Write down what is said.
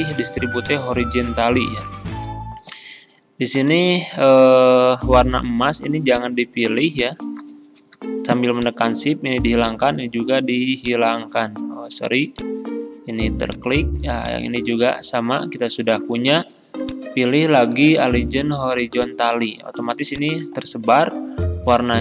distribute horizontally ya. Di sini warna emas ini jangan dipilih ya. Sambil menekan shift ini dihilangkan, ini juga dihilangkan. Ini terklik ya, yang ini juga sama kita sudah punya. Pilih lagi align horizontally, otomatis ini tersebar warna